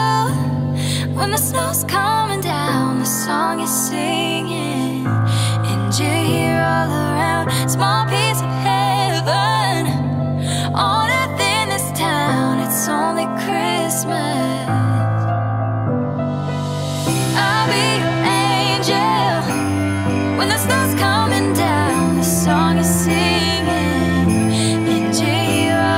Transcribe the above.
When the snow's coming down, the song is singing, and you're here all around. Small piece of heaven on earth in this town. It's only Christmas. I'll be your angel. When the snow's coming down, the song is singing.